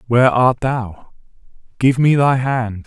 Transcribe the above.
Where art thou? Give me thy hand.